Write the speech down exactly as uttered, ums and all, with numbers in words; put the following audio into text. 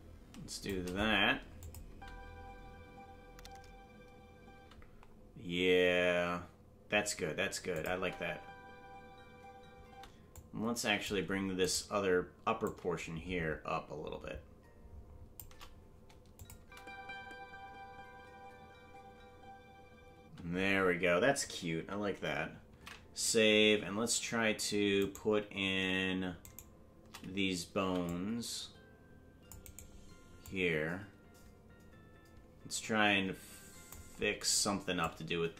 Let's do that. Yeah, that's good. That's good. I like that. Let's actually bring this other upper portion here up a little bit. There we go. That's cute. I like that. Save, and let's try to put in these bones here. Let's try and fix something up to do with